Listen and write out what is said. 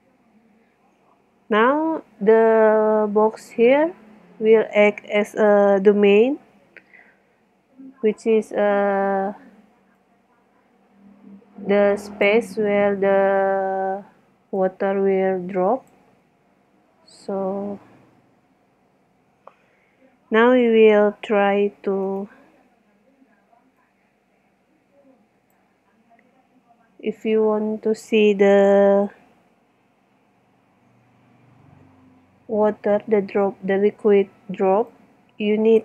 Now the box here will act as a domain, which is the space where the water will drop. So now we will try to, if you want to see the water, the liquid drop, you need